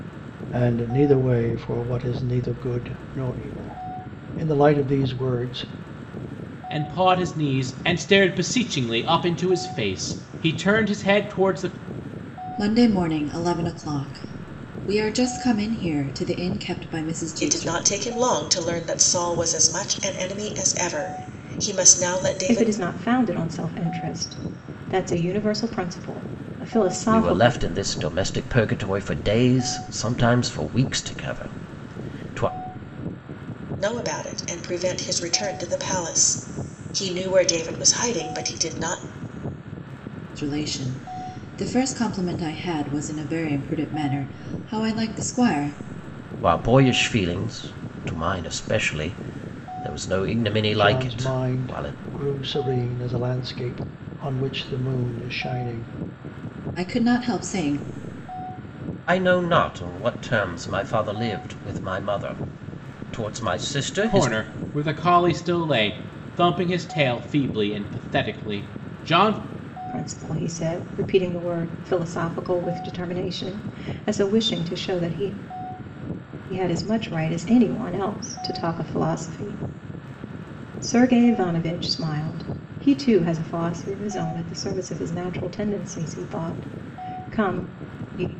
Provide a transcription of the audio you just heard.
and neither way for what is neither good nor evil. In the light of these words, and pawed his knees and stared beseechingly up into his face, he turned his head towards the... Monday morning, 11 o'clock. We are just come in here to the inn kept by Mrs. Jewson. It did not take him long to learn that Saul was as much an enemy as ever. He must now let David... If it is not founded on self-interest, that's a universal principle, a philosophical... We were left in this domestic purgatory for days, sometimes for weeks together. Know about it and prevent his return to the palace. He knew where David was hiding, but he did not... Relation. The first compliment I had was in a very imprudent manner, how I liked the squire. While boyish feelings, to mine especially, there was no ignominy like it. Mind while it grew serene as a landscape on which the moon is shining. I could not help saying, I know not on what terms my father lived with my mother. Towards my sister... Corner, where the collie still lay, thumping his tail feebly and pathetically. John... Principle, he said, repeating the word philosophical with determination, as though wishing to show that he had as much right as anyone else to talk of philosophy. Sergei Ivanovich smiled. He too has a philosophy of his own at the service of his natural tendencies, he thought. Come,